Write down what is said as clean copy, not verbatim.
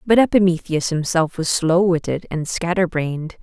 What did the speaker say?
But Epimetheus himself was slow-witted and scatterbrained,